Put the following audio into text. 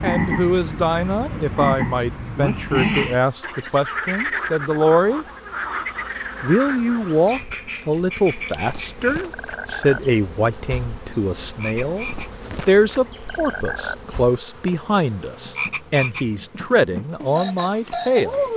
And who is Dinah, if I might venture to ask the question? Said the Lory. Will you walk a little faster? Said a whiting to a snail. There's a porpoise close behind us, and he's treading on my tail.